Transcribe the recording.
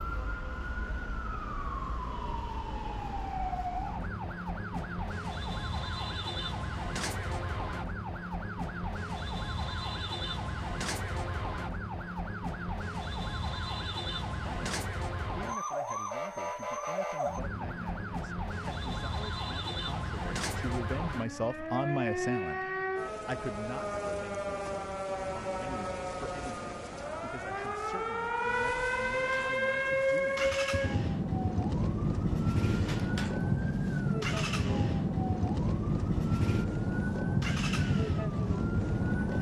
To revenge myself on my assailant, I could not have revenged myself on anyone for anything, because I should certainly